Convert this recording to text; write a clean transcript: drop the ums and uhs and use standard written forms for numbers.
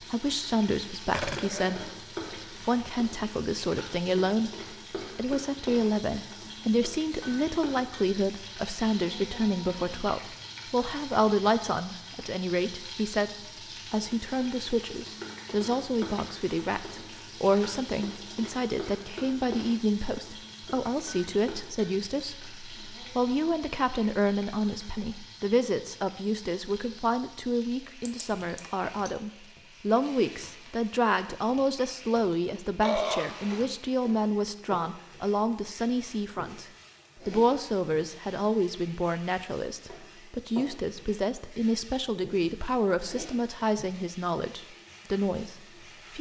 "I wish Saunders was back," he said. "One can't tackle this sort of thing alone." It was after 11, and there seemed little likelihood of Saunders returning before 12. "We'll have all the lights on, at any rate," he said, as he turned the switches. "There's also a box with a rat, or something, inside it that came by the evening post." "Oh, I'll see to it," said Eustace. While you and the captain earn an honest penny. The visits of Eustace were confined to a week in the summer or autumn. Long weeks that dragged almost as slowly as the bath chair in which the old man was drawn along the sunny sea front. The Borlsovers had always been born naturalists, but Eustace possessed in a special degree the power of systematizing his knowledge. The noise,